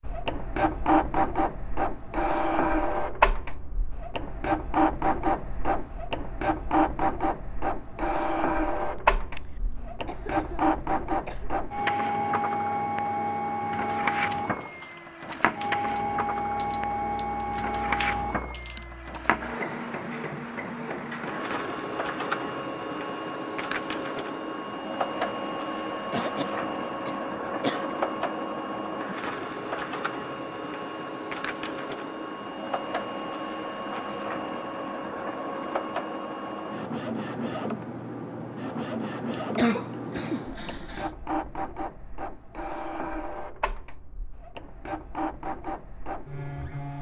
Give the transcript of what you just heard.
(no speech)